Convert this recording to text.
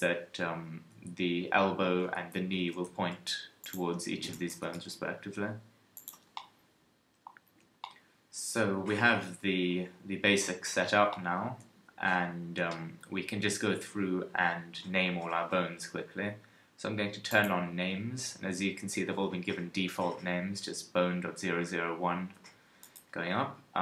that the elbow and the knee will point towards each of these bones respectively. So we have the basics set up now, and we can just go through and name all our bones quickly. So I'm going to turn on names, and as you can see they've all been given default names, just bone.001 going up.